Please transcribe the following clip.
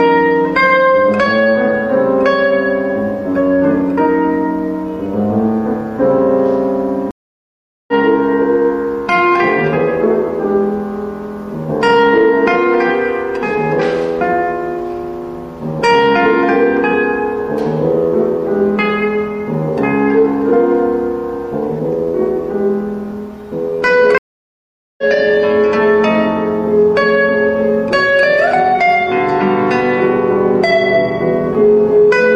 (no speech)